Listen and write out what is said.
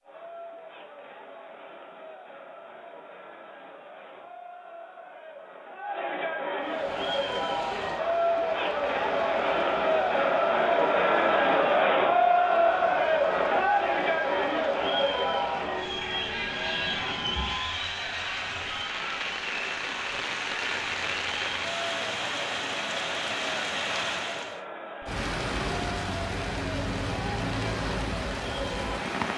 (no speech)